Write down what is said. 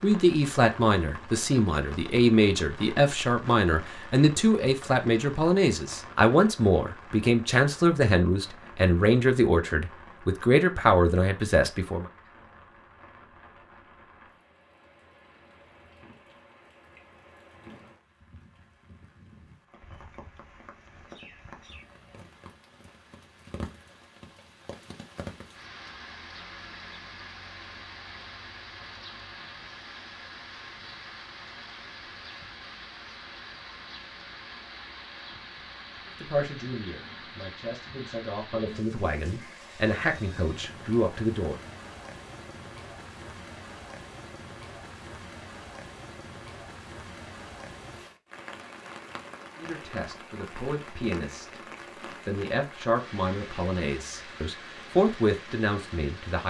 Read the E flat minor, the C minor, the A major, the F sharp minor, and the 2 A flat major polonaises. I once more became Chancellor of the Henroost and Ranger of the Orchard, with greater power than I had possessed before. Departure drew near. My chest had been sent off by the Plymouth wagon, and a hackney coach drew up to the door. Greater test for the poet-pianist than the F sharp minor polonaise forthwith denounced me to the high